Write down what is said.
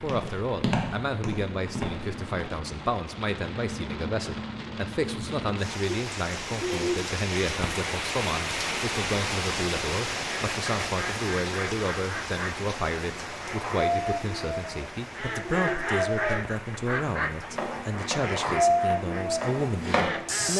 For after all, a man who began by stealing £55,000 might end by stealing a vessel, and Fix was not unnaturally inclined to conclude that the Henrietta of the Fox Command was not going to Liverpool at all, but to some part of the world where the robber turned into a pirate would quietly put himself in safety. But the properties were turned up into a row on it, and the childish face at the end was a woman with it.